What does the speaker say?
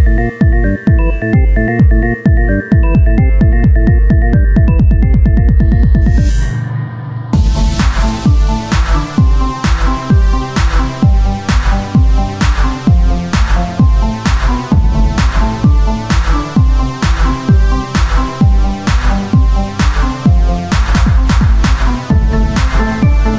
(no speech)